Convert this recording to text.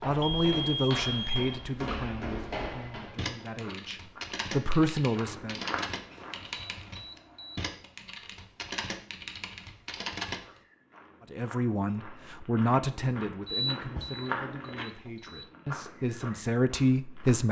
Not only the devotion paid to the crown during that age, the personal respect everyone were not attended with any considerable degree of hatred. His sincerity, his